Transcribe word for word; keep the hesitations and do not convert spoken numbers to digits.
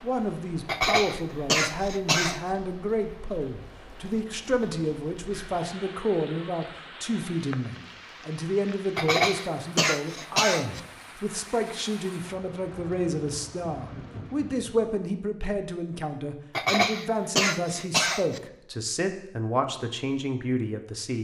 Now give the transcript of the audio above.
One of these powerful brothers had in his hand a great pole, to the extremity of which was fastened a cord of about two feet in length, and to the end of the cord was fastened a bowl of iron, with spikes shooting from it like the rays of a star. With this weapon he prepared to encounter, and advancing thus he spoke. To sit and watch the changing beauty of the sea,